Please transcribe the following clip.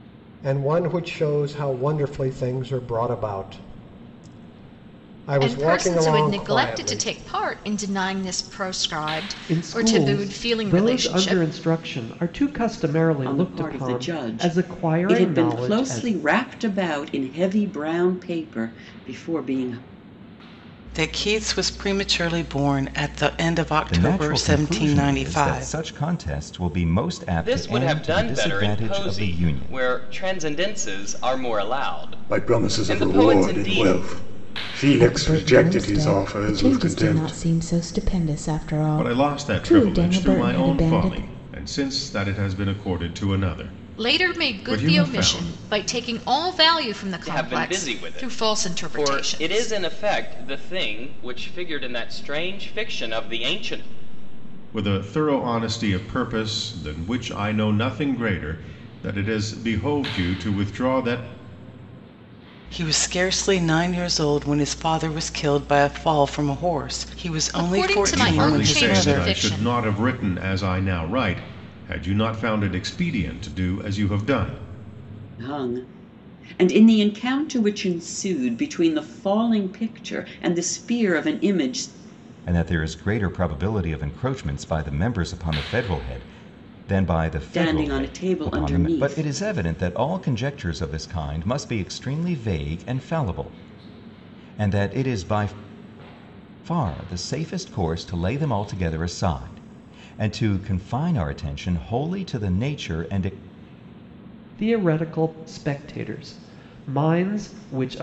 and one which shows how wonderfully things are brought about. I was walking along quietly. And persons who had neglected to take part in denying this proscribed or tabooed feeling relationship, those under instruction are too customarily looked upon as acquiring knowledge. It had been closely wrapped about in heavy brown paper before being. That Keats was prematurely born at the end of October 1795. That such contests will be most apt to end to the disadvantage of the Union, where transcendences are more allowed. By promises of reward and wealth, Felix rejected his offers with contempt. Do not seem so stupendous after all. But I lost that privilege through my own folly, and since that it has been accorded to another. Later made good the omission by taking all value from the complex through false interpretations. For it is in effect the thing which figured in that strange fiction of the ancient. With a thorough honesty of purpose, than which I know nothing greater, that it has behoved you to withdraw that. He was scarcely 9 years old when his father was killed by a fall from a horse. He was only 14 when his brother. I should not have written as I now write, had you not found it expedient to do as you have done. Hung. And in the encounter which ensued between the falling picture and the spear of an image, and that there is greater probability of encroachments by the members upon the federal head than by the federal head on a table underneath. But it is evident that all conjectures of this kind must be extremely vague and fallible, and that it is by far the safest course to lay them altogether aside, and to confine our attention wholly to the nature and theoretical spectators, minds which